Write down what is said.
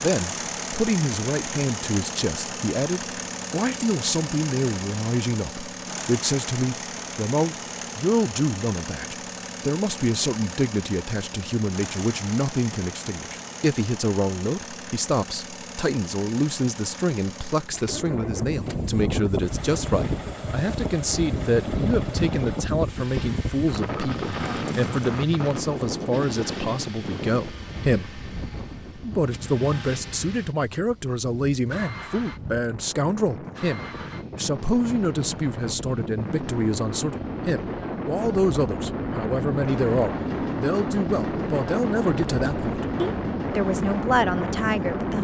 Then, putting his right hand to his chest, he added, "I feel something there rising up. It says to me, 'Ramon, you'll do none of that.' There must be a certain dignity attached to human nature which nothing can extinguish." If he hits a wrong note, he stops, tightens or loosens the string, and plucks the string with his nail to make sure that it's just right. I have to concede that you have taken the talent for making fools of people, and for demeaning oneself as far as it's possible to go. Him. "But it's the one best suited to my character as a lazy man, fool, and scoundrel." Him. "Supposing a dispute has started and victory is uncertain." Him. "All those others, however many there are, they'll do well, but they'll never get to that point." There was no blood on the tiger, but the